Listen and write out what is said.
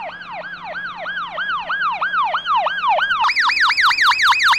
(no speech)